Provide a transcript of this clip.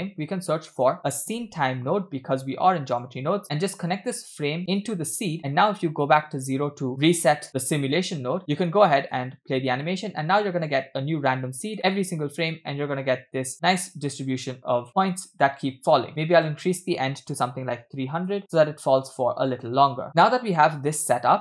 we can search for a scene time node because we are in geometry nodes, and just connect this frame into the seed. And now if you go back to 0 to reset the simulation node, you can go ahead and play the animation, and now you're going to get a new random seed every single frame, and you're going to get this nice distribution of points that keep falling. Maybe I'll increase the end to something like 300 so that it falls for a little longer. Now that we have this set up,